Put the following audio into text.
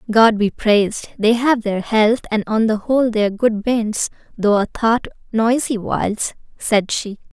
God be praised, they have their health, and on the whole they are good bairns, though a thought noisy whiles, said she.